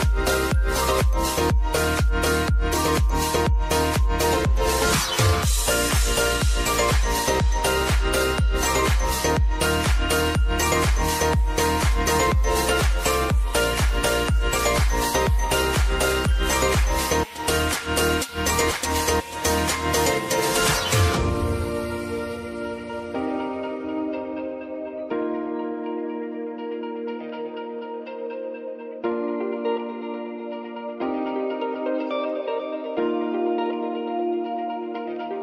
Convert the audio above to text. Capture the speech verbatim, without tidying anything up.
(no speech)